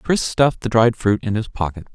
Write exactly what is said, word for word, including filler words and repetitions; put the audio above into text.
Chris stuffed the dried fruit in his pocket.